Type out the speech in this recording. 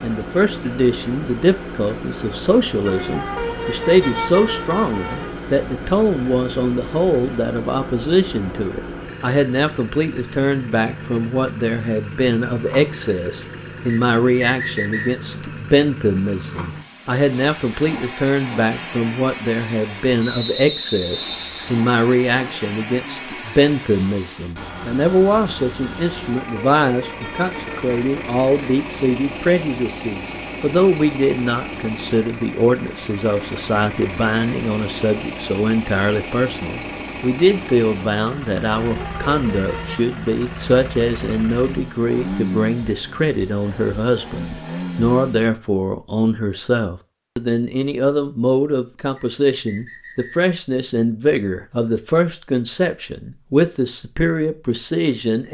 In the first edition, the difficulties of socialism were stated so strongly that the tone was on the whole that of opposition to it. I had now completely turned back from what there had been of excess in my reaction against Benthamism. I had now completely turned back from what there had been of excess in my reaction against Benthamism. There never was such an instrument devised for consecrating all deep-seated prejudices. For though we did not consider the ordinances of society binding on a subject so entirely personal, we did feel bound that our conduct should be such as in no degree to bring discredit on her husband, nor therefore on herself. Than any other mode of composition, the freshness and vigor of the first conception, with the superior precision